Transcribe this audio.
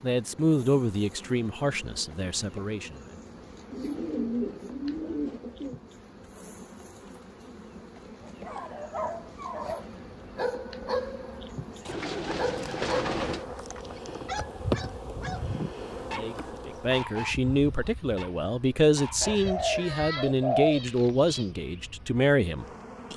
They had smoothed over the extreme harshness of their separation. Banker she knew particularly well because it seemed she had been engaged or was engaged to marry him.